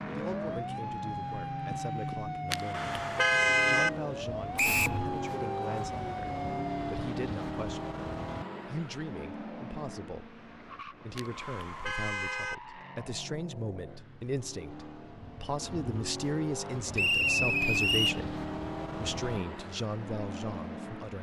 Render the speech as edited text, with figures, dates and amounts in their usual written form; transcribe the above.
The old woman came to do the work at 7 o'clock in the morning. Jean Valjean cast a penetrating glance on her, but he did not question her. "I'm dreaming. Impossible." And he returned, profoundly troubled. At this strange moment, an instinct, possibly the mysterious instinct of self-preservation, restrained Jean Valjean from uttering